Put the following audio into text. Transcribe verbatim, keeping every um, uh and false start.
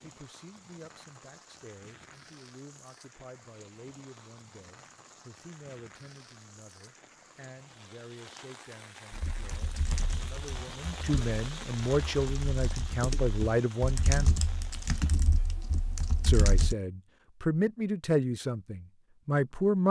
He preceded me up some back stairs into a room occupied by a lady in one bed, her female attendant in another, and, in various shakedowns on the floor, another woman, two men, and more children than I could count by the light of one candle. "Sir," I said, "permit me to tell you something. My poor mother